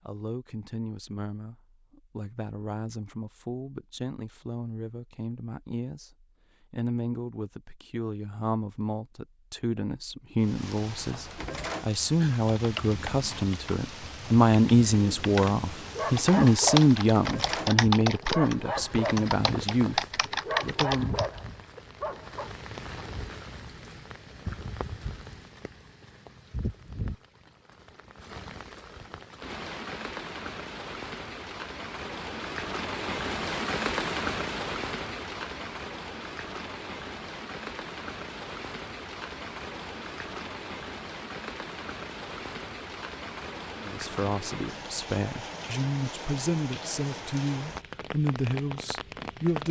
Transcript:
A low continuous murmur, like that arising from a full but gently flowing river, came to my ears, intermingled with the peculiar hum of multitudinous human voices. I soon, however, grew accustomed to it, and my uneasiness wore off. He certainly seemed young, and he made a point of speaking about his youth, yet there were ferocity of despair. Which presented itself to you amid the hills. You have